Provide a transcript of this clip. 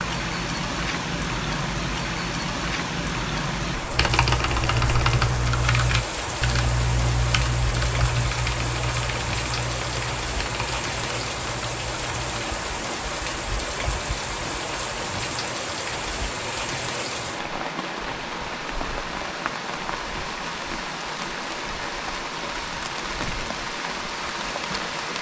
(no speech)